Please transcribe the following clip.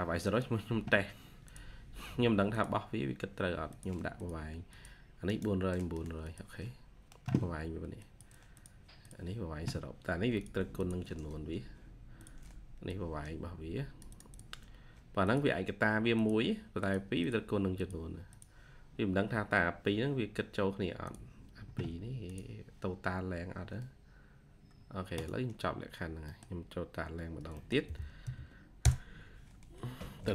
vậy rồi nhung tè nhung đăng tháp bóc với cái trời ở nhung đã vài anh ấy buồn rồi ok vài như vậy anh ấy vài sợ độc tại lấy việc từ con nâng chân luôn ví này vài bảo vía và nắng vậy cái ta viêm muối và tại phí từ con nâng chân luôn vì đăng tháp ta phí nó việc kết châu này ở phí này tàu ta leng ở đó ok lấy chọn lại khăn này nhưng cho ta lên một đồng tiết